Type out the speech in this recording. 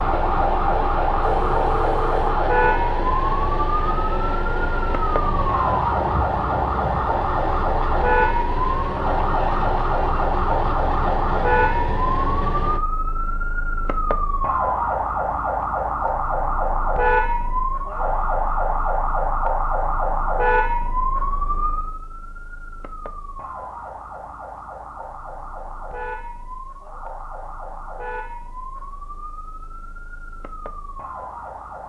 (no speech)